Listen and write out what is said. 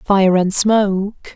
fire and smoke.